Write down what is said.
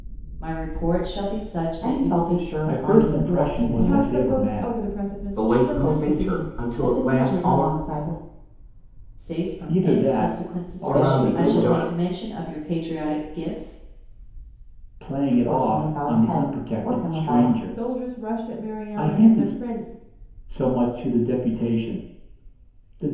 My report shall be such that you will be sure. My first impression was that they were mad. The light grew fainter until at last all safe from any subsequent suspicion. I shall make mention of your patriotic gifts. Playing it off on the unprotected stranger. Soldiers rushed at Mariana and the prince. So much to the deputation.